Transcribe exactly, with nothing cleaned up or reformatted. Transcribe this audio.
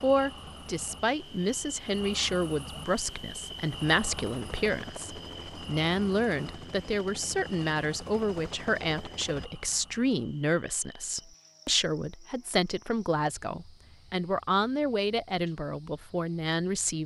For, despite Missus Henry Sherwood's brusqueness and masculine appearance, Nan learned that there were certain matters over which her aunt showed extreme nervousness. Sherwood had sent it from Glasgow and were on their way to Edinburgh before Nan received